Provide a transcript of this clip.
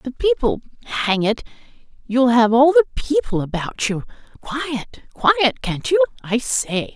But people, hang it, you'll have all the people about you. Quiet, can't you? I say.